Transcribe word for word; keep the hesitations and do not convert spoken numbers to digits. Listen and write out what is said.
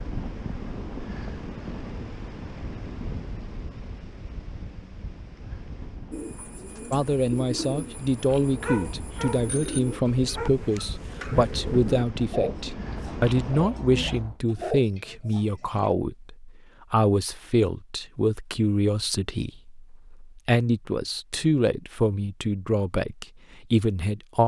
Father and myself did all we could to divert him from his purpose, but without effect. I did not wish him to think me a coward. I was filled with curiosity, and it was too late for me to draw back, even had